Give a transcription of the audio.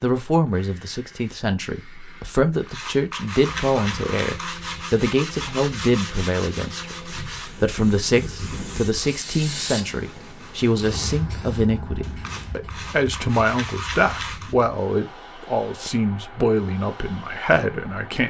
The reformers of the 16th century affirmed that the church did fall into error, that the gates of hell did prevail against her, that from the 6th to the 16th century she was a sink of iniquity. As to my uncle's death, well, it all seems boiling up in my head, and I can't